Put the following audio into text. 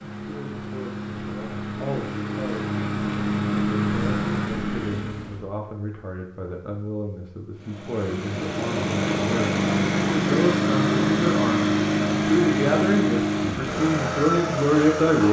The American expedition was often retarded by the unwillingness of the sepoys and Japan to surrender. Philip summoned his army. Through the gathering mist, pursuing the brilliant glory of Daewoo,